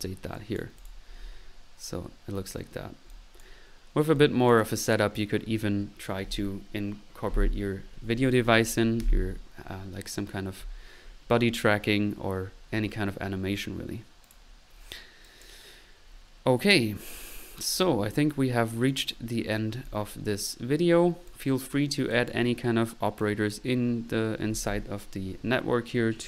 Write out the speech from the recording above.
update that here. So it looks like that. With a bit more of a setup, you could even try to incorporate your video device in, your like some kind of body tracking or any kind of animation really. Okay, so I think we have reached the end of this video. Feel free to add any kind of operators inside of the network here